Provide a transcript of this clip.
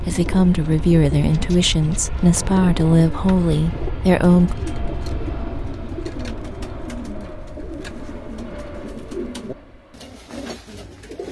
as they come to revere their intuitions and aspire to live wholly their own.